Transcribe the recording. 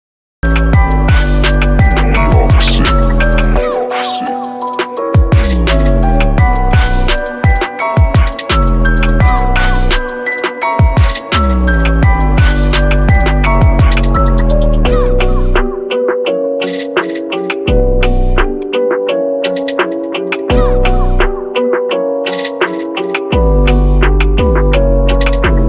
(no speech)